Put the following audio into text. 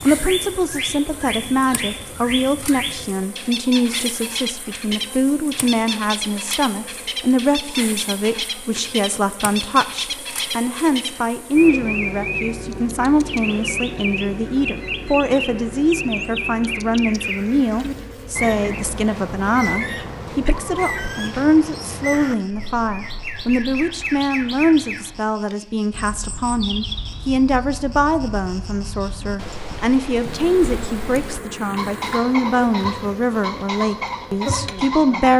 The principles of sympathetic magic, a real connection continues to subsist between the food which a man has in his stomach and the refuse of it which he has left untouched, and hence by injuring the refuse you can simultaneously injure the eater. For if a disease maker finds the remnants of a meal, say the skin of a banana, he picks it up and burns it slowly in the fire. When the bewitched man learns of the spell that is being cast upon him, he endeavors to buy the bone from the sorcerer, and if he obtains it, he breaks the charm by throwing the bone into a river or lake. People bury